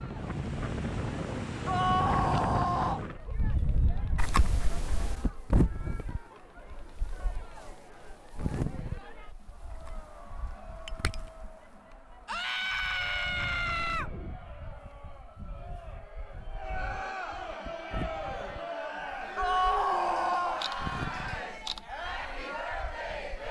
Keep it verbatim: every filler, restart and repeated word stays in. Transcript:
(no speech)